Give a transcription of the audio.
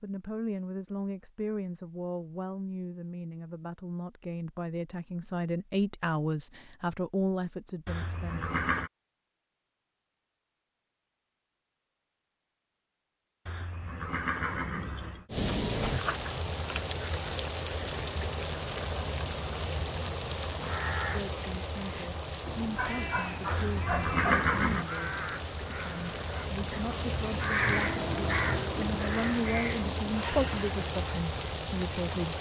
But Napoleon, with his long experience of war, well knew the meaning of a battle not gained by the attacking side in 8 hours after all efforts had been expended. We cannot begrudge his alacrity, and along the way it is impossible to stop him, he reported.